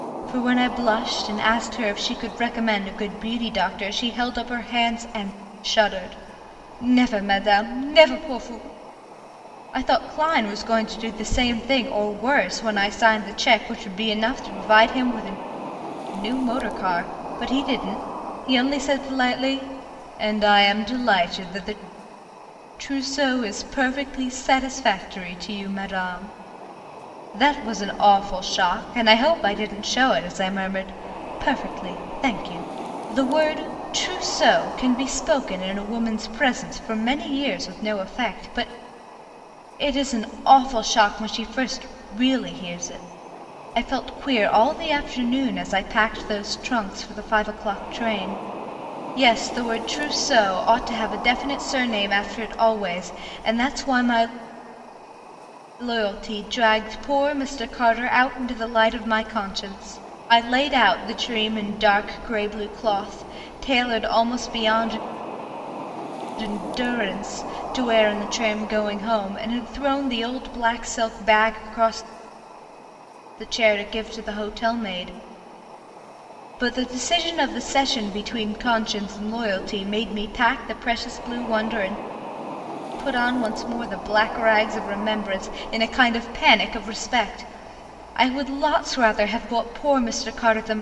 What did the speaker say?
For when I blushed and asked her if she could recommend a good beauty doctor, she held up her hands and shuddered. Never, madame, never, pour vous. I thought Klein was going to do the same thing or worse when I signed the check, which would be enough to provide him with a new motor car, but he didn't. He only said politely, "And I am delighted that the trousseau is perfectly satisfactory to you, madame." That was an awful shock, and I hope I didn't show it as I murmured, "Perfectly, thank you." The word trousseau can be spoken in a woman's presence for many years with no effect, but it is an awful shock when she first really hears it. I felt queer all the afternoon as I packed those trunks for the 5 o'clock train. Yes, the word trousseau ought to have a definite surname after it always, and that's why my loyalty dragged poor Mr. Carter out into the light of my conscience. I laid out the dream in dark grey-blue cloth, tailored almost beyond endurance to wear on the train going home, and had thrown the old black silk bag across the chair to give to the hotel maid. But the decision of the session between conscience and loyalty made me pack the precious blue wonder and put on once more the black rags of remembrance in a kind of panic of respect. I would lots rather have brought poor Mr. Carter the